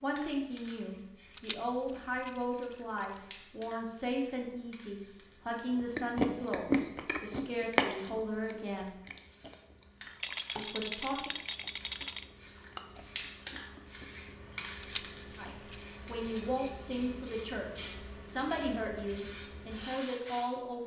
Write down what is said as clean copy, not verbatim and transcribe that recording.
One thing he knew, the old high road of life, worn safe and easy, hugging the sunny slopes, would scarcely hold her again. It was talking night, when you walked sing to the church. Somebody heard you and heard it all over